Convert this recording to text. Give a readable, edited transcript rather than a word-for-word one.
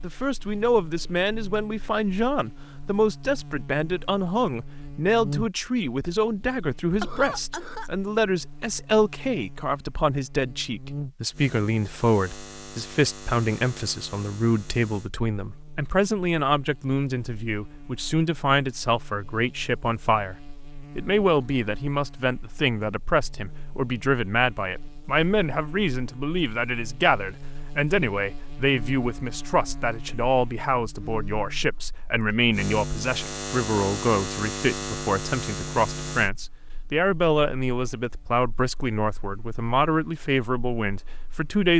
The first we know of this man is when we find Jean, the most desperate bandit, unhung, nailed to a tree with his own dagger through his breast, and the letters SLK carved upon his dead cheek. The speaker leaned forward, his fist pounding emphasis on the rude table between them. And presently an object loomed into view, which soon defined itself for a great ship on fire. It may well be that he must vent the thing that oppressed him, or be driven mad by it. My men have reason to believe that it is gathered, and anyway, they view with mistrust that it should all be housed aboard your ships, and remain in your possession. Rivarol go to refit before attempting to cross to France. The Arabella and the Elizabeth plowed briskly northward with a moderately favorable wind for 2 days